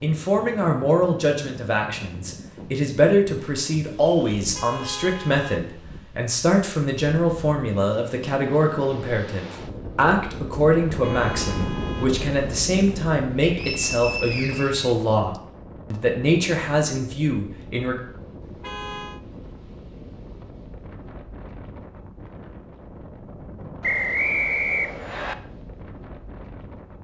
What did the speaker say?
In forming our moral judgment of actions, it is better to proceed always on the strict method, and start from the general formula of the categorical imperative. Act according to a maxim which can at the same time make itself a universal law that nature has in view in